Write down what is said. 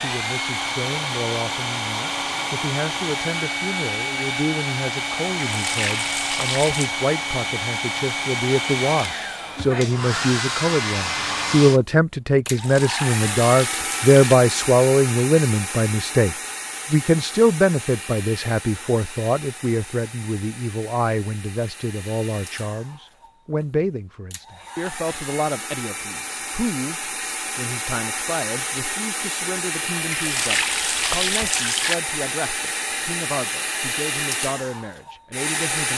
he will miss his train more often than not. If he has to attend a funeral, it will be when he has a cold in his head, and all his white pocket handkerchiefs will be at the wash, so that he must use a colored one. He will attempt to take his medicine in the dark, thereby swallowing the liniment by mistake. We can still benefit by this happy forethought if we are threatened with the evil eye when divested of all our charms. When bathing, for instance. Fear felt with a lot of Eteocles, who, when his time expired, refused to surrender the kingdom to his brother. Polynices fled to Adrastus, king of Argos, who gave him his daughter in marriage, and aided him